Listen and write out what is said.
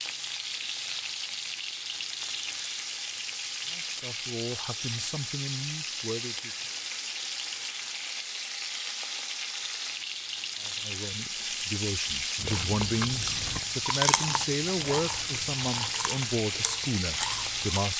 After all, having something newsworthy to ironic devotion. Just wondering that American sailor worked for some months on board the schooner, the master